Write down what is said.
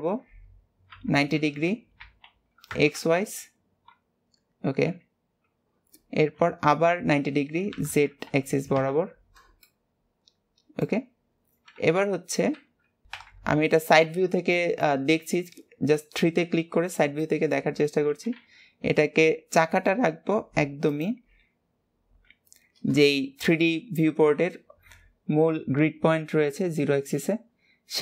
90 degree x wise, ওকে। এরপর আবার 90 degree Z Axis বরাবর, ওকে। এবার হচ্ছে আমি এটা সাইড ভিউ থেকে দেখছি, জাস্ট 3-তে ক্লিক করে সাইড ভিউ থেকে দেখার চেষ্টা করছি। এটাকে চাকাটা রাখবো একদমই যেই 3D ভিউ পোর্টের মূল গ্রিড পয়েন্ট রয়েছে 0 অ্যাক্সিসে,